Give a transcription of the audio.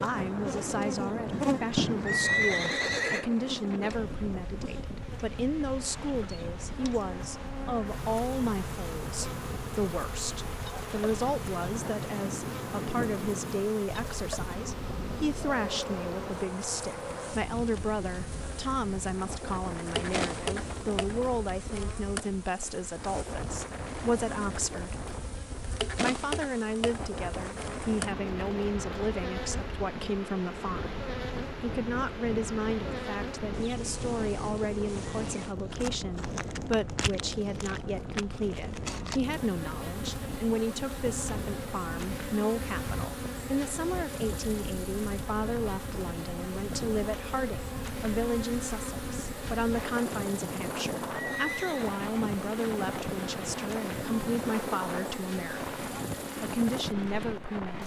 I was a sizar at a fashionable school, a condition never premeditated. But in those school days, he was, of all my foes, the worst. The result was that as a part of his daily exercise, he thrashed me with a big stick. My elder brother, Tom as I must call him in my narrative, though the world I think knows him best as Adolphus, was at Oxford. My father and I lived together, he having no means of living except what came from the farm. He could not rid his mind of the fact that he had a story already in the courts of publication, but which he had not yet completed. He had no knowledge, and when he took this second farm, no capital. In the summer of 1880, my father left London and went to live at Harding, a village in Sussex, but on the confines of Hampshire. After a while, my brother left Winchester and accompanied my father to America, a condition never premeditated.